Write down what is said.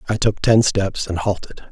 I took 10 steps and halted.